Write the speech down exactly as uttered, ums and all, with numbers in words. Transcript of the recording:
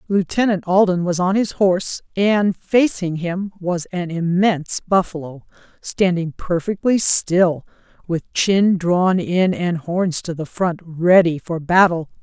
Lieutenant Alden was on his horse, and facing him was an immense buffalo, standing perfectly still, with chin drawn in and horns to the front, ready for battle.